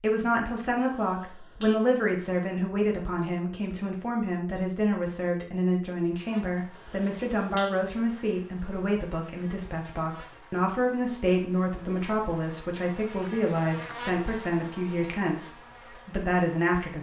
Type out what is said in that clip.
It was not until 7 o'clock, when the liveried servant who waited upon him came to inform him that his dinner was served in an adjoining chamber, that Mr. Dunbar rose from his seat and put away the book in the dispatch box. "An offer of an estate north of the metropolis, which I think will realize cent. per cent. a few years hence. But that is in Africa,